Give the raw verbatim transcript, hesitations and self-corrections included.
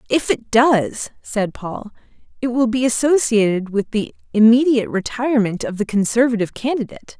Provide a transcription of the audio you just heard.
If it does, said Paul, it will be associated with the immediate retirement of the Conservative candidate.